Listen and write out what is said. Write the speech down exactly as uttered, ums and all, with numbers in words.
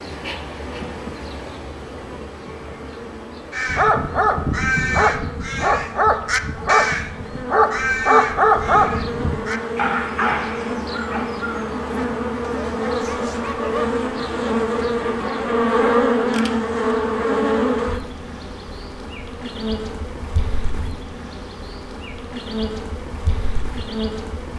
(no speech)